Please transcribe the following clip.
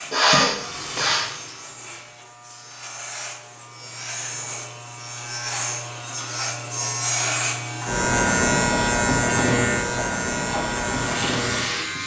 (no speech)